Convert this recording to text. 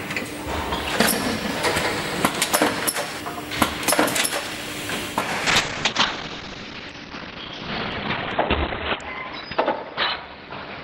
(no speech)